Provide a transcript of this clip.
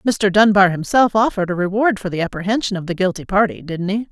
Mr. Dunbar himself offered a reward for the apprehension of the guilty party, didn't he?